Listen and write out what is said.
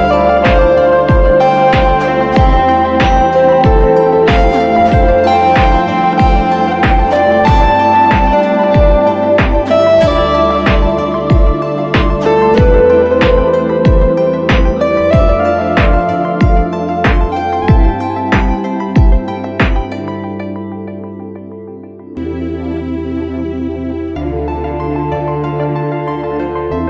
(no speech)